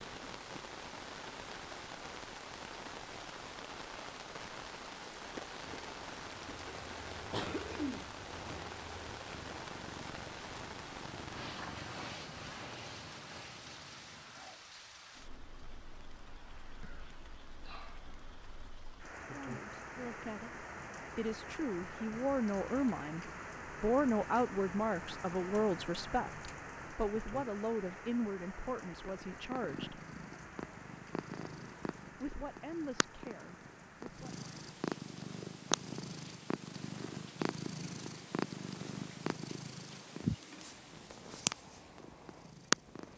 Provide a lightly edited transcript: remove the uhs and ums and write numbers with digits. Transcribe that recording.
Look at it. It is true, he wore no ermine, bore no outward marks of a world's respect, but with what a load of inward importance was he charged! With what endless care, with what